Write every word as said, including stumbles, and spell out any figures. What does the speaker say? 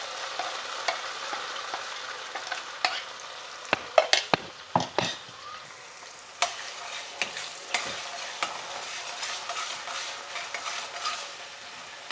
(no speech)